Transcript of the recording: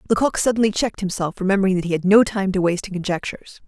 Lecoq suddenly checked himself, remembering that he had no time to waste in conjectures.